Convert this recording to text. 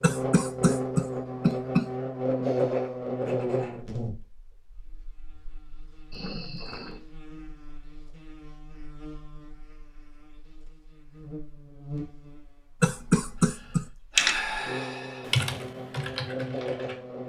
(no speech)